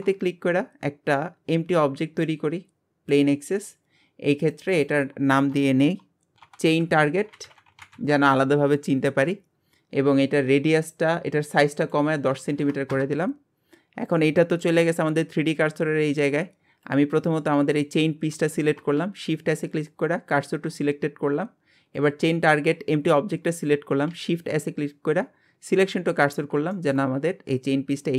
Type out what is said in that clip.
এতে ক্লিক করে একটা এমটি অবজেক্ট তৈরি করি প্লেন এক্সেস। এই ক্ষেত্রে এটার নাম দিয়ে নেই চেইন টার্গেট, যেন আলাদাভাবে চিনতে পারি, এবং এটার রেডিয়াসটা, এটার সাইজটা কমায় 10 সেন্টিমিটার করে দিলাম। এখন এইটা তো চলে গেছে আমাদের 3D কার্সরের এই জায়গায়। আমি প্রথমত আমাদের এই চেইন পিসটা সিলেক্ট করলাম, শিফট এসে ক্লিক করে কার্সর টু সিলেক্টেড করলাম। এবার চেইন টার্গেট এমটি অবজেক্টটা সিলেক্ট করলাম, শিফট এসে ক্লিক করে সিলেকশন টু কার্সর করলাম, যেন আমাদের এই চেইন পিসটা